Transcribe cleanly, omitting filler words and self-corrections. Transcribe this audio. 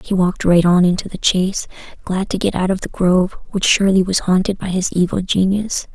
He walked right on into the chase, glad to get out of the grove, which surely was haunted by his evil genius.